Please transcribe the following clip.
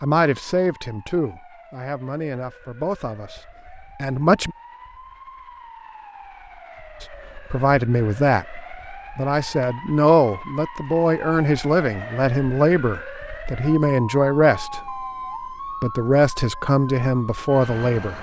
I might have saved him, too. I have money enough for both of us, and much provided me with that. But I said, no, let the boy earn his living. Let him labor, that he may enjoy rest. But the rest has come to him before the labor.